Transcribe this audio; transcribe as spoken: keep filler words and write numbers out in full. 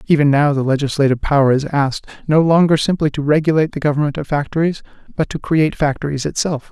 Even now, the legislative power is asked no longer simply to regulate the government of factories, but to create factories itself.